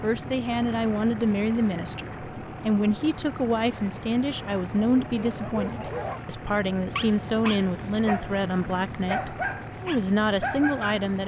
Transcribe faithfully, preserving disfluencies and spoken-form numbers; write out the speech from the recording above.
First they had it I wanted to marry the minister, and when he took a wife in Standish I was known to be disappointed. This parting that seemed sewn in with linen thread on black net, there was not a single item that